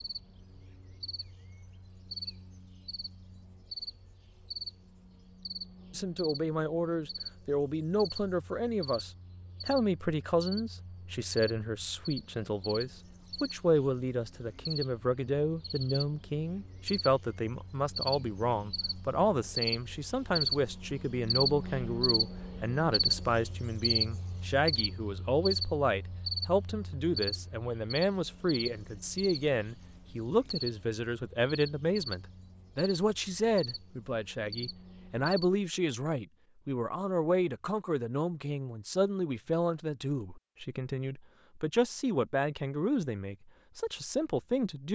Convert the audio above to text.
Listen to obey my orders. There will be no plunder for any of us." "Tell me, pretty cousins," she said in her sweet, gentle voice, "which way will lead us to the kingdom of Ruggedo, the Gnome King?" She felt that they must all be wrong, but all the same, she sometimes wished she could be a noble kangaroo and not a despised human being. Shaggy, who was always polite, helped him to do this, and when the man was free and could see again, he looked at his visitors with evident amazement. "That is what she said," replied Shaggy, "and I believe she is right. We were on our way to conquer the Gnome King when suddenly we fell into the tube," she continued. "But just see what bad kangaroos they make. Such a simple thing to do.